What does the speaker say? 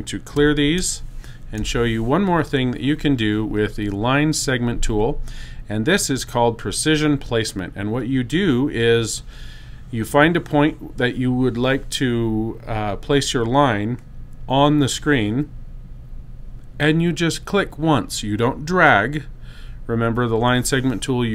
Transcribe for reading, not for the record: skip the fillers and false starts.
To clear these and show you one more thing that you can do with the line segment tool, and this is called precision placement. And what you do is you find a point that you would like to place your line on the screen, and you just click once. You don't drag. Remember, the line segment tool